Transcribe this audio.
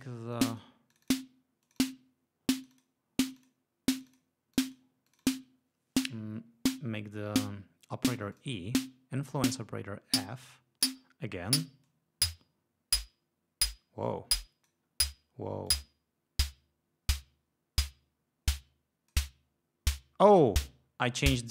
Because make the operator E influence operator F again. Whoa. Whoa. Oh, I changed